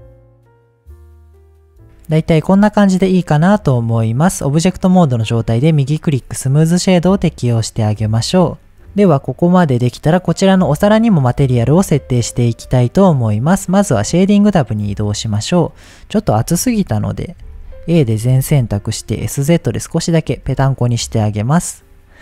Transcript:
だいたいこんな感じでいいかなと思います。オブジェクトモードの状態で右クリックスムーズシェードを適用してあげましょう。ではここまでできたらこちらのお皿にもマテリアルを設定していきたいと思います。まずはシェーディングタブに移動しましょう。ちょっと厚すぎたので A で全選択して SZ で少しだけペタンコにしてあげます。